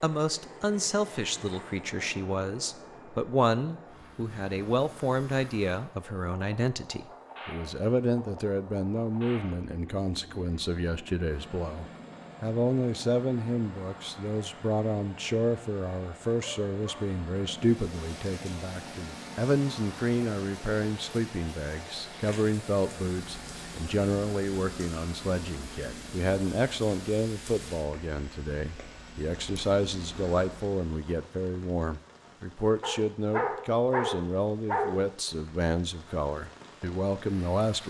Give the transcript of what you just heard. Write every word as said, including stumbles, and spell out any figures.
A most unselfish little creature she was, but one who had a well-formed idea of her own identity. It was evident that there had been no movement in consequence of yesterday's blow. Have only seven hymn books, those brought on shore for our first service being very stupidly taken back to Evans and Green are repairing sleeping bags, covering felt boots, and generally working on sledging kit. We had an excellent game of football again today. The exercise is delightful and we get very warm. Reports should note colors and relative widths of bands of color. We welcome the last